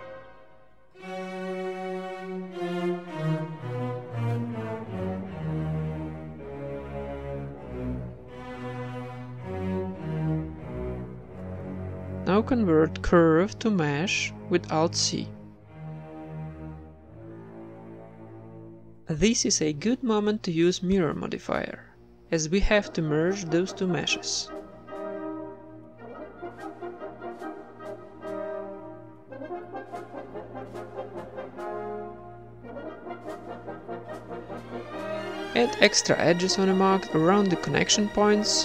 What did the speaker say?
Now convert curve to mesh with Alt-C. This is a good moment to use mirror modifier, as we have to merge those two meshes. Add extra edges on a mark around the connection points